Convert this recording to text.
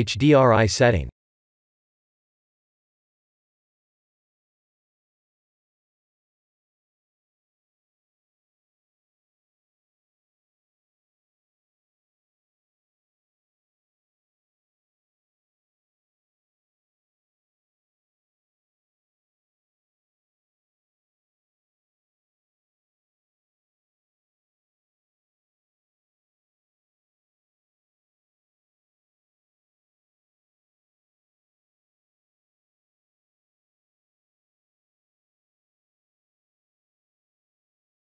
HDRI setting.